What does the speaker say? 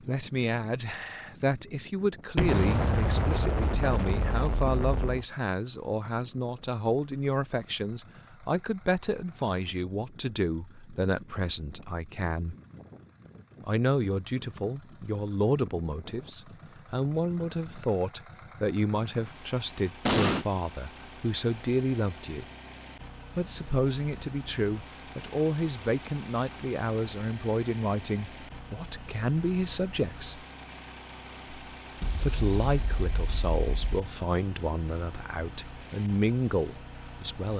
Let me add that if you would clearly and explicitly tell me how far Lovelace has or has not a hold in your affections, I could better advise you what to do than at present I can. I know your dutiful, your laudable motives, and one would have thought that you might have trusted to a father who so dearly loved you. But supposing it to be true that all his vacant nightly hours are employed in writing, what can be his subjects? But like little souls will find one another out, and mingle as well